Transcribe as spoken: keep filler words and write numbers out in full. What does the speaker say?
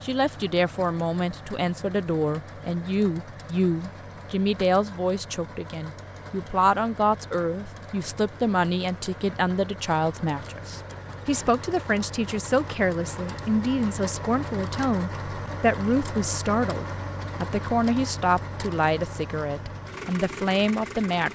She left you there for a moment to answer the door, and you, you, Jimmie Dale's voice choked again, you plod on God's earth, you slipped the money and ticket under the child's mattress. He spoke to the French teacher so carelessly, indeed in so scornful a tone, that Ruth was startled. At the corner he stopped to light a cigarette, and the flame of the match